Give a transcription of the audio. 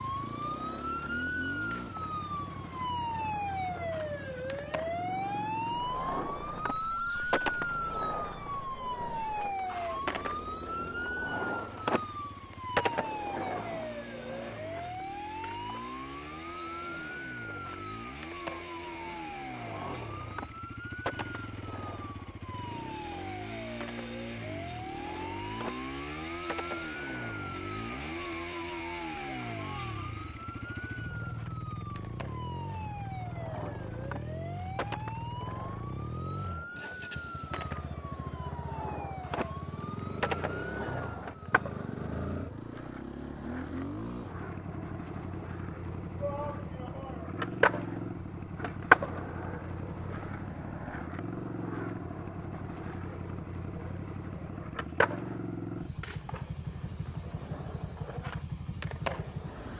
(no speech)